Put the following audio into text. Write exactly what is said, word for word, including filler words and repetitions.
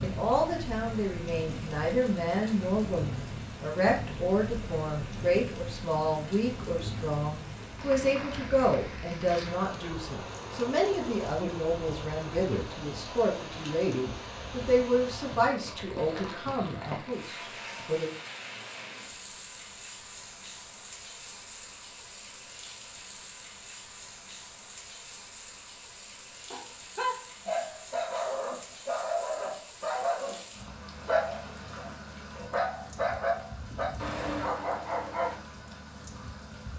In all the town there remained neither man nor woman, erect or deformed, great or small, weak or strong, who is able to go and does not do so. So many of the other nobles ran thither to escort the two ladies, that they were sufficed to overcome a host. For the